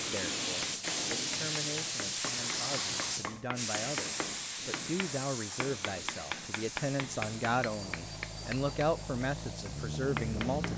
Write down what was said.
Therefore, the determination of time causes to be done by others. But do thou reserve thyself to the attendance on God only, and look out for methods of preserving the multitude.